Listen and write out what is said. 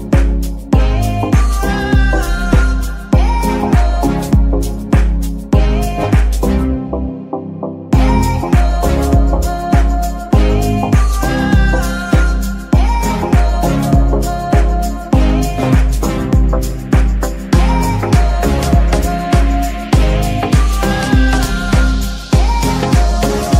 (no speech)